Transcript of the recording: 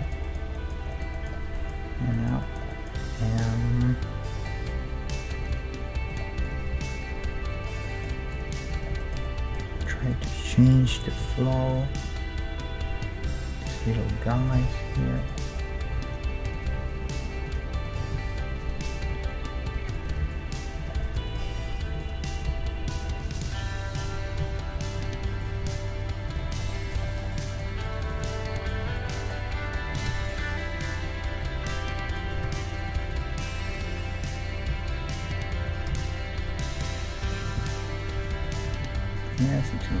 And out. Try to change the flow. These little guys here. Yeah, something